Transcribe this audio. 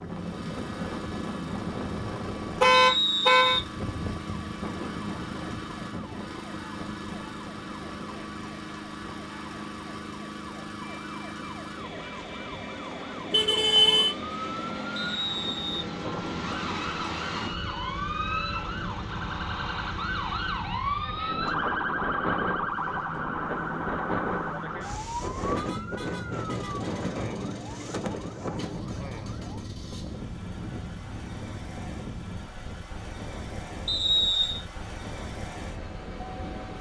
(no speech)